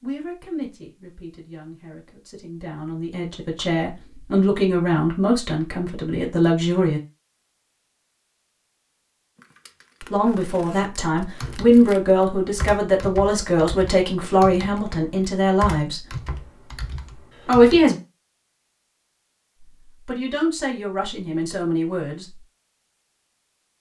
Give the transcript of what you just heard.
"We're a committee," repeated young Herricote, sitting down on the edge of a chair and looking around most uncomfortably at the luxurious. Long before that time, Winborough girlhood discovered that the Wallace girls were taking Florrie Hamilton into their lives. "Oh, if yes. But you don't say you're rushing him in so many words."